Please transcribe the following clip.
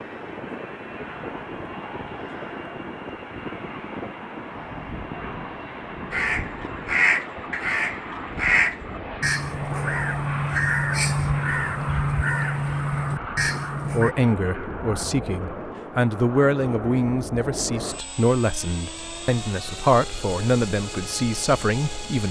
or anger, or seeking, and the whirling of wings never ceased nor lessened. Kindness of heart, for none of them could see suffering, even